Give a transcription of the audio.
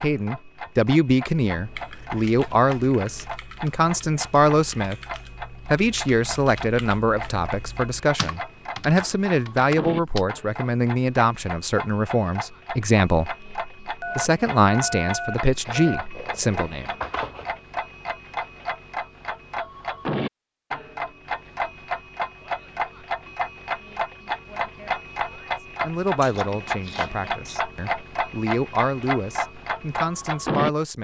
Hayden, W.B. Kinnear, Leo R. Lewis, and Constance Barlow Smith have each year selected a number of topics for discussion and have submitted valuable reports recommending the adoption of certain reforms. Example: the second line stands for the pitch G, simple name. And little by little change their practice. Leo R. Lewis and Constance Barlow Smith